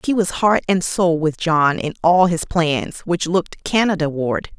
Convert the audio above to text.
He was heart and soul with John in all his plans, which looked Canada-ward.